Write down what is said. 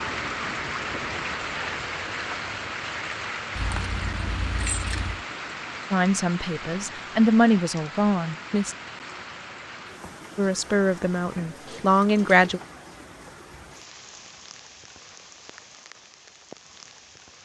Signed some papers, and the money was all gone. For a spur of the mountain, long and gradual.